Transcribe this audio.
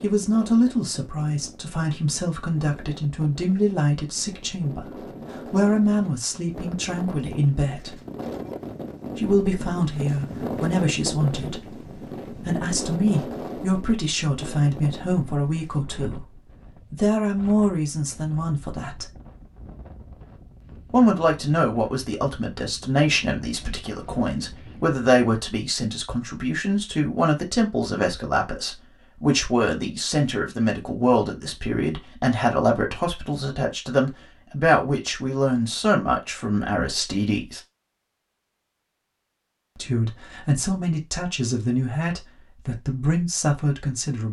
He was not a little surprised to find himself conducted into a dimly lighted sick chamber, where a man was sleeping tranquilly in bed. "She will be found here whenever she's wanted. And as to me, you're pretty sure to find me at home for a week or two. There are more reasons than one for that." One would like to know what was the ultimate destination of these particular coins, whether they were to be sent as contributions to one of the temples of Aesculapius, which were the centre of the medical world at this period, and had elaborate hospitals attached to them, about which we learn so much from Aristides. And so many touches of the new hat that the brim suffered considerably.